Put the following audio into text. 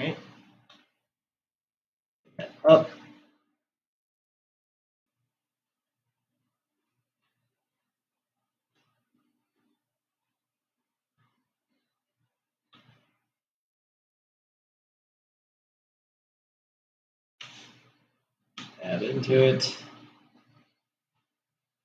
Right. Up. Add into it.